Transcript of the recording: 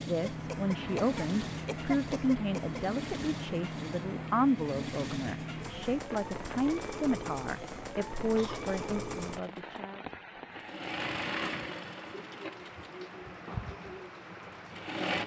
This, when she opened, proved to contain a delicately chased little envelope opener, shaped like a tiny scimitar. It poised for an instant above the child.